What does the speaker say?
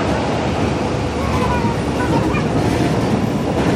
(no speech)